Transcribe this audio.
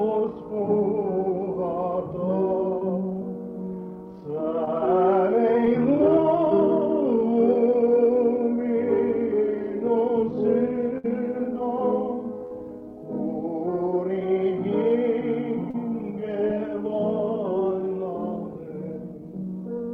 (no speech)